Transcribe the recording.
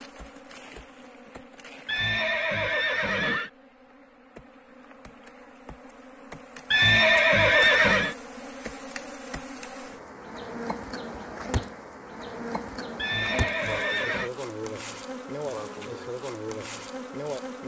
No.